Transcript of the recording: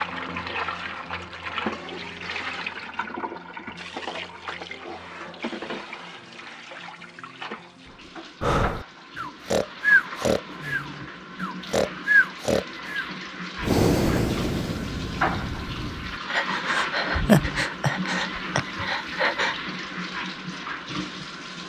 (no speech)